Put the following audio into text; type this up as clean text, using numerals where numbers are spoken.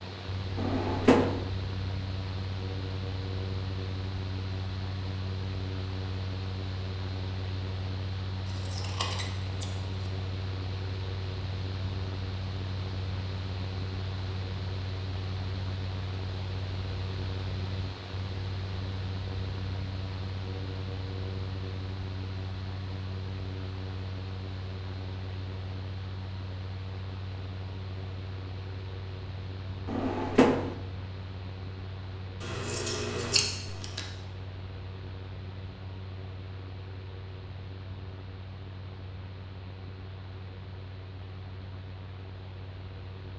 (no speech)